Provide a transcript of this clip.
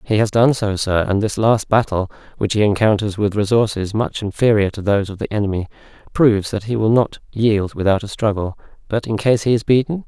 "He has done so, sir, and this last battle, which he encounters with resources much inferior to those of the enemy, proves that he will not yield without a struggle. But in case he is beaten,